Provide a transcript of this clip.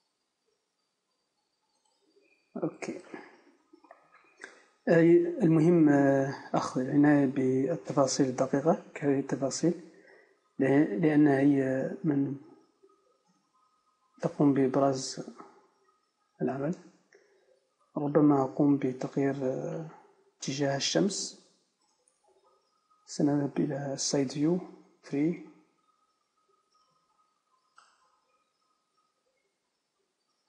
أوكي. المهم أخذ العناية بالتفاصيل الدقيقة كهذه التفاصيل، لأنها هي من تقوم بإبراز العمل. ربما أقوم بتغيير اتجاه الشمس. سنذهب إلى Side View 3.